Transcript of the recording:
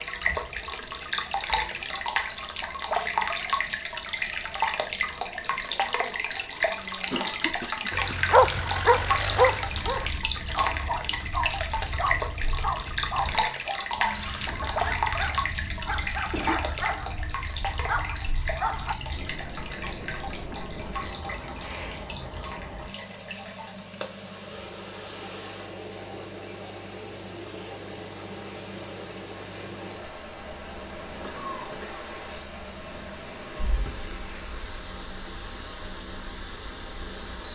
(no speech)